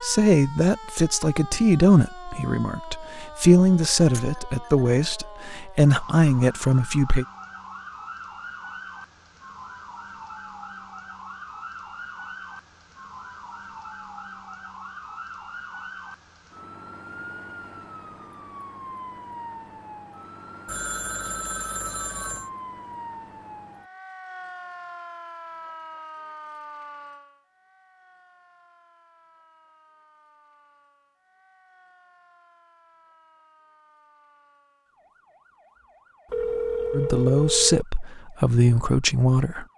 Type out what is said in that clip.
"Say, that fits like a T, don't it?" he remarked, feeling the set of it at the waist and eyeing it from a few paces. The low sip of the encroaching water.